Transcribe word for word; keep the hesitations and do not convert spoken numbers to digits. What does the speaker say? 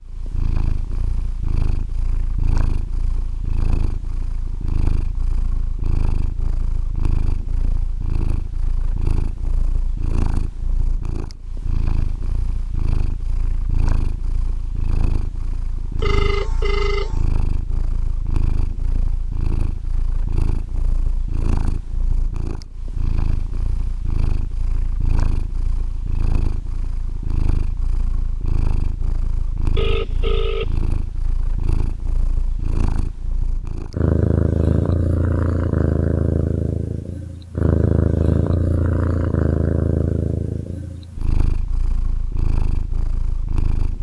(no speech)